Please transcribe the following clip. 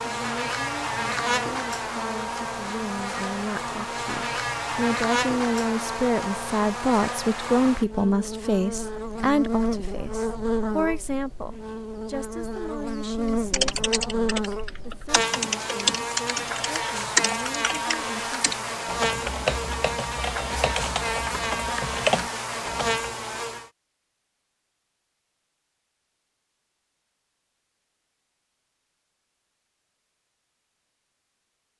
No doubting their low spirit with sad thoughts which grown people must face, and ought to face. For example, just as the mowing machine saves the farmers, the threshing machine saves the